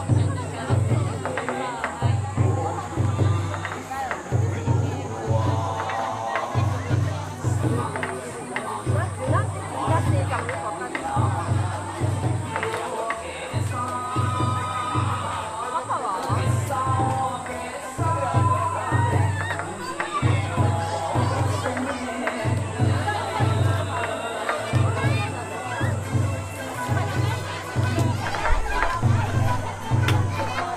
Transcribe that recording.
(no speech)